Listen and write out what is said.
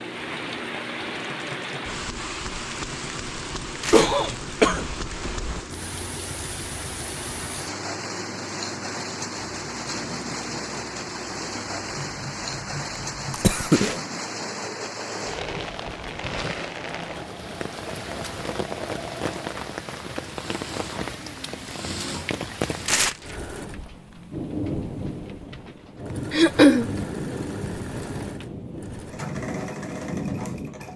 (no speech)